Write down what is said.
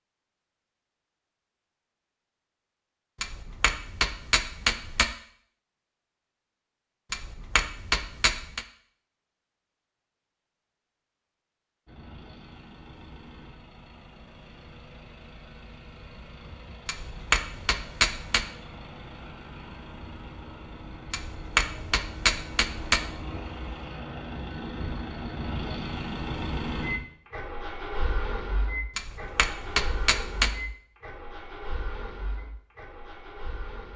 (no speech)